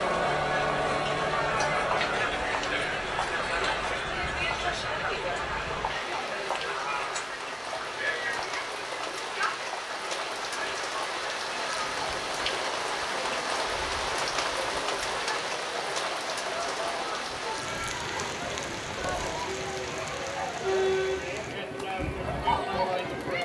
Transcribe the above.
(no speech)